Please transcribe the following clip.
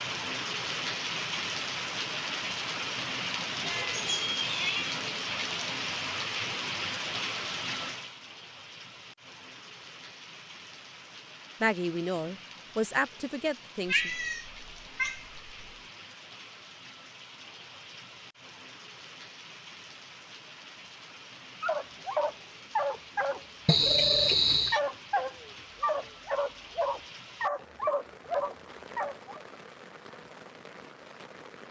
Maggie, we know, was apt to forget the things she...